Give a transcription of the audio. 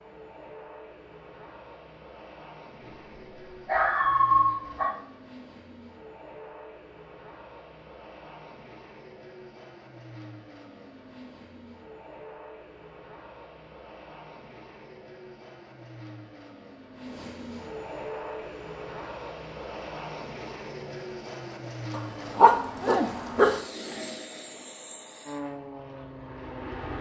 (no speech)